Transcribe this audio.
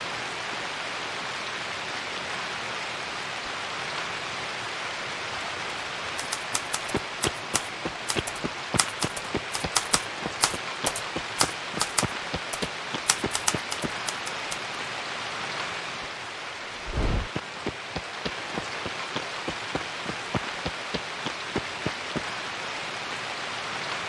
(no speech)